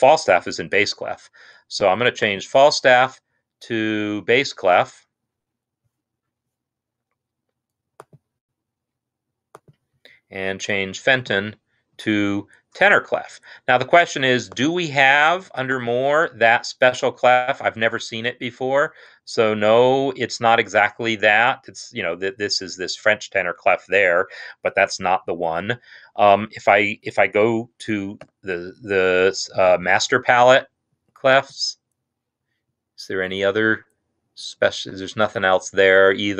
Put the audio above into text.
Falstaff is in bass clef. So I'm going to change Falstaff to bass clef. And change Fenton to tenor clef. Now the question is, do we have under Moore that special clef? I've never seen it before. So no, it's not exactly that. It's, you know, this is this French tenor clef there, but that's not the one. If I go to the master palette clefs, is there any other special? There's nothing else there either.